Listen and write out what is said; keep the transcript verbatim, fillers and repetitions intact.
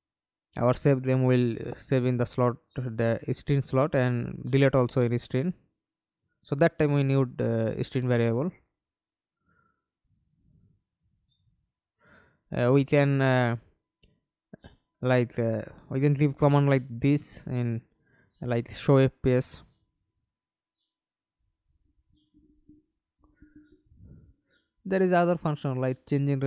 our saved them will save in the slot, the string slot, and delete also in string. So that time we need uh, string variable. Uh, we can uh, like uh, we can leave command like this in like show F P S. There is other function like changing